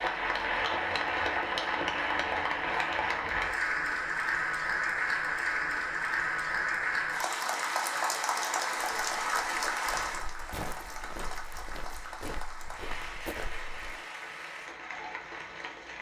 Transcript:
(no speech)